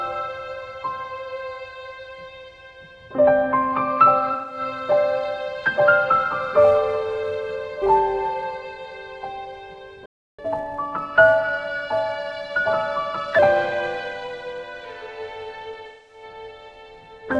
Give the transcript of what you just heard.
(no speech)